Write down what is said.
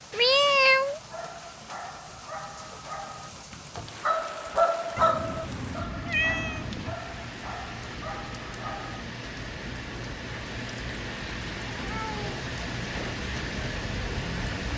Meow.